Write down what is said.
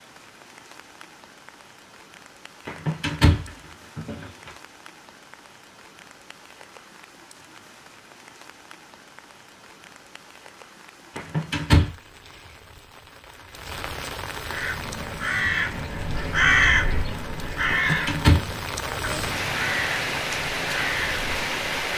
(no speech)